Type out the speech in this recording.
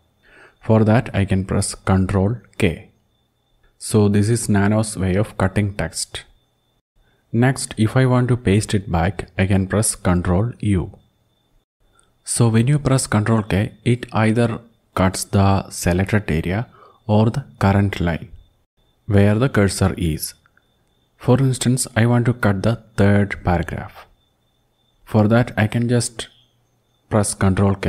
For that, I can press Ctrl K. So this is Nano's way of cutting text. Next, if I want to paste it back, I can press Ctrl U. So when you press Ctrl K, it either cuts the selected area or the current line where the cursor is. For instance, I want to cut the third paragraph. For that, I can just press Ctrl K